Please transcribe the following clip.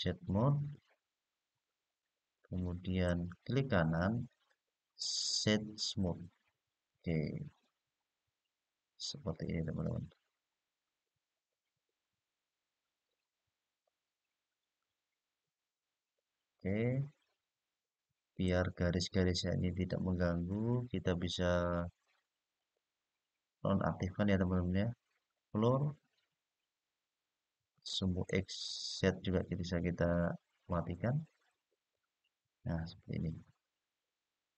Jet Mode, kemudian klik kanan Set Smooth. Oke, seperti ini teman-teman. Oke, biar garis-garisnya ini tidak mengganggu, kita bisa nonaktifkan ya teman-teman ya. Blur, sumbu X-set juga bisa kita matikan. Nah, seperti ini.